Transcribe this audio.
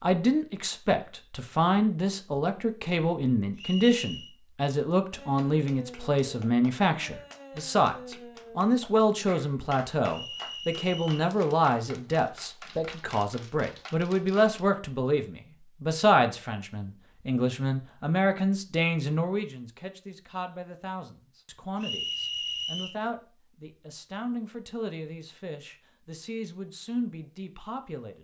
I didn't expect to find this electric cable in mint condition, as it looked on leaving its place of manufacture. Besides, on this well-chosen plateau, the cable never lies at depths that could cause a break. But it would be less work to believe me. Besides, Frenchmen, Englishmen, Americans, Danes, and Norwegians catch these cod by the thousands, quantities, and without the astounding fertility of these fish, the seas would soon be depopulated